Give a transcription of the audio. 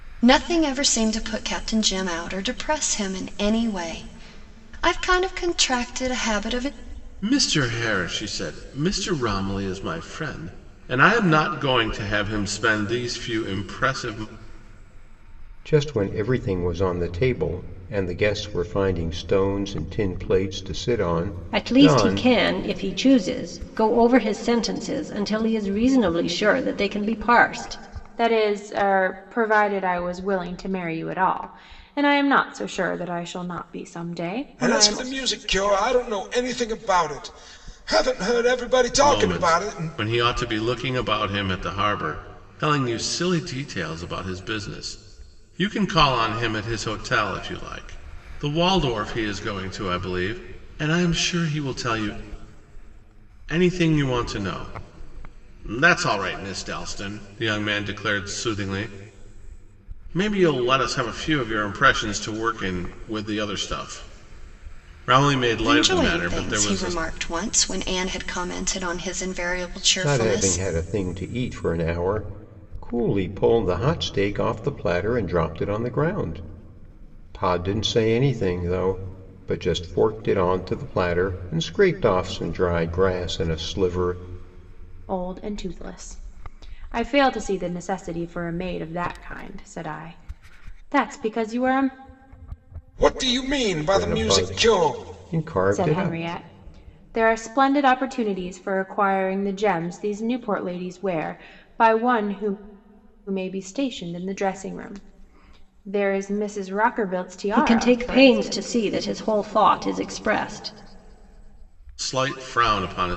Nothing ever seemed to put Captain Jim out or depress him in any way. I've kind of contracted a habit of... "Mr. Harris," she said, "Mr. Romilly is my friend, and I am not going to have him spend these few impressive..." Just when everything was on the table, and the guests were finding stones and tin plates to sit on... At least Don, he can, if he chooses, go over his sentences until he is reasonably sure that they can be parsed. That is, provided I was willing to marry you at all. And I am not so sure that I shall not be some day. And as for the music cure, I don't know anything about it. Haven't heard everybody talking about it. When he ought to be looking about him at the harbor, telling you silly details about his business. You can call on him at his hotel if you like. The Waldorf he is going to, I believe, and I am sure he will tell you anything you want to know. "That's all right, Miss Dalston," the young man declared soothingly. "Maybe you'll let us have a few of your impressions to work in with the other stuff." Romilly made light of the matter, but there was... he remarked once when Anne had commented on his invariable cheerfulness. Not having had a thing to eat for an hour, coolly pulled the hot steak off the platter and dropped it on the ground. Pod didn't say anything, though, but just forked it onto the platter and scraped off some dried grass and a sliver... "Old and toothless. I fail to see the necessity for a maid of that kind," said I. "That's because you are a..." "What do you mean by the music cure?" said Henriette. "There are splendid opportunities for acquiring the gems these Newport ladies wear by one who may be stationed in the dressing-room. There is Mrs. Rockerbilt's tiara. He can take pains to see that his whole thought is expressed." Slight frown upon